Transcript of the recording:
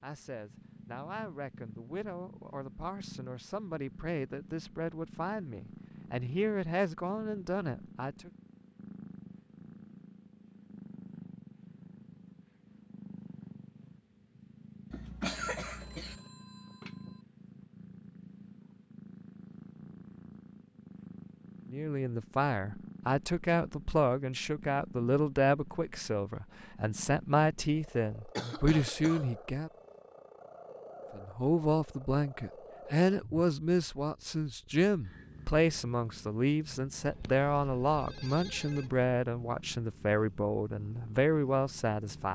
I says, "Now I reckon the widow or the parson or somebody prayed that this bread would find me, and here it has gone and done it." I took nearly in the fire. I took out the plug and shook out the little dab of quicksilver, and set my teeth in. Pretty soon he gapped and hove off the blanket, and it was Miss Watson's Jim. Place amongst the leaves and sat there on a log, munching the bread and watching the ferry boat, and very well satisfied.